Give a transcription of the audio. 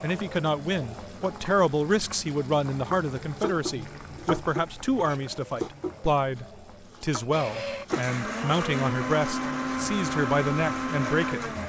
And if he could not win, what terrible risks he would run in the heart of the Confederacy, with perhaps 2 armies to fight. Replied, "'Tis well," and, mounting on her breast, seized her by the neck and brake it.